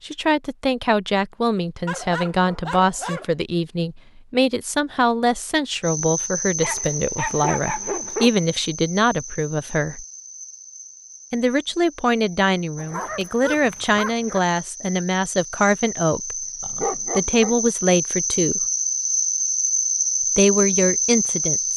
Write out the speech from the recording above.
She tried to think how Jack Wilmington's having gone to Boston for the evening made it somehow less censurable for her to spend it with Lyra, even if she did not approve of her. In the richly appointed dining room, a glitter of china and glass and a mass of carven oak, the table was laid for 2. They were your incidents,